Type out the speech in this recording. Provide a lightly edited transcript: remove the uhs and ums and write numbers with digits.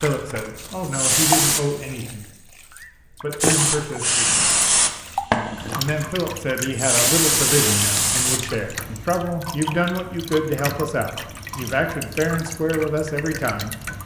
Philip says, oh no, he didn't owe anything, but in purpose. And then Philip said he had a little provision and was there. In trouble, you've done what you could to help us out. You've acted fair and square with us every time.